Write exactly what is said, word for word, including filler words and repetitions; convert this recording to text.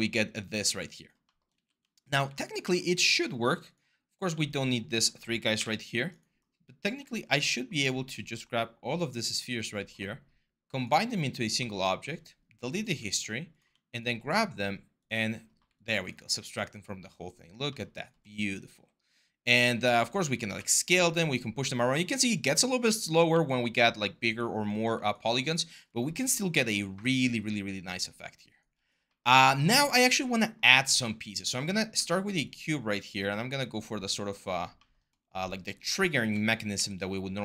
we get this right here. Now, technically, it should work. Of course, we don't need this three guys right here. But technically, I should be able to just grab all of these spheres right here, combine them into a single object, delete the history, and then grab them, and there we go, subtract them from the whole thing. Look at that, beautiful. And uh, of course, we can like scale them, we can push them around. You can see it gets a little bit slower when we get like bigger or more uh, polygons, but we can still get a really, really, really nice effect here. Uh, now I actually want to add some pieces. So I'm going to start with a cube right here, and I'm going to go for the sort of uh, uh, like the triggering mechanism that we would normally